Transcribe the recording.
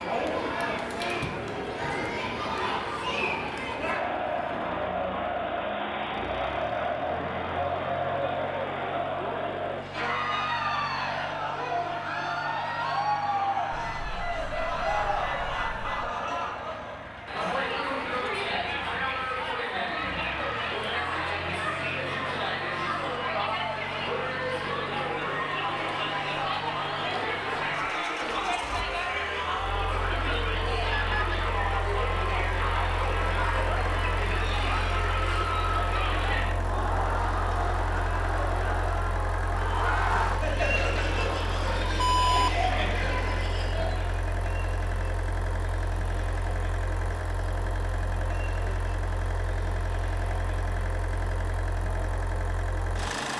(no speech)